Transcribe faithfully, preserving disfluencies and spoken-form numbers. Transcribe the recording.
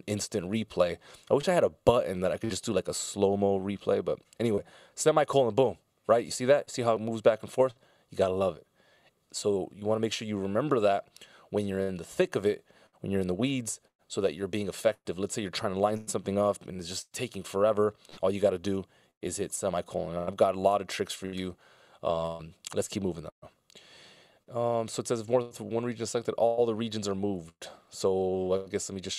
instant replay. I wish I had a button that I could just do like a slow-mo replay, but anyway, semicolon, boom, right? You see that? See how it moves back and forth? You gotta love it. So you want to make sure you remember that when you're in the thick of it, when you're in the weeds, so that you're being effective. Let's say you're trying to line something up and it's just taking forever. All you got to do is hit semicolon. I've got a lot of tricks for you. Um, let's keep moving though. Um, so it says if more than one region is selected, all the regions are moved. So I guess let me just